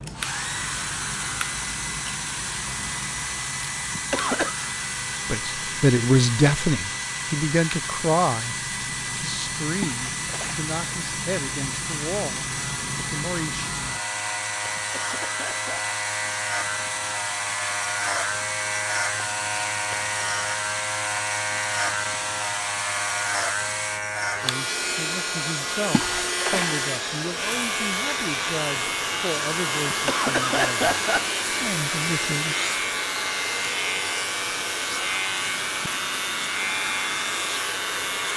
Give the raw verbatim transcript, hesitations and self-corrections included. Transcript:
But, but it was deafening. He began to cry, to scream, to knock his head against the wall. But the more he he looked at himself, thundered up. He will always be happy, cried four other voices from the garden. Oh, delicious.